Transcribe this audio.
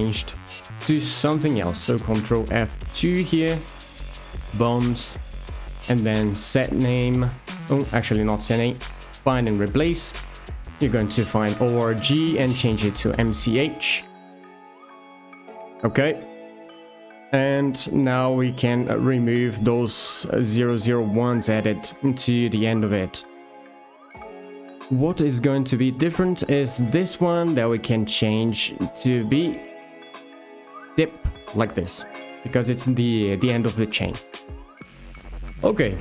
changed to something else. So Ctrl F2 here, bombs, and then set name. Oh, actually not set name, find and replace. You're going to find org and change it to MCH. Okay. And now we can remove those 001s added to the end of it. What is going to be different is this one that we can change to be dip like this, because it's the end of the chain. Okay,